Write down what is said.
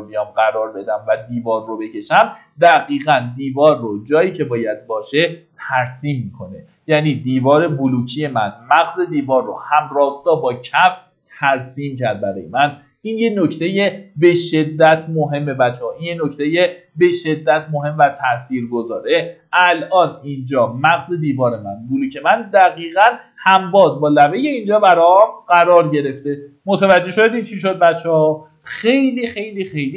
بیام قرار بدم و دیوار رو بکشم، دقیقاً دیوار رو جایی که باید باشه ترسیم میکنه. یعنی دیوار بلوکی من مغز دیوار رو هم راستا با کف ترسیم کرد برای من. این یه نکته به شدت مهمه بچه‌ها، این یه نکته به شدت مهم و تاثیرگذاره. الان اینجا مغز دیوار من، بلوک من دقیقاً همباز با لبه اینجا برام قرار گرفته. متوجه شدید چی شد بچه‌ها؟ خیلی خیلی خیلی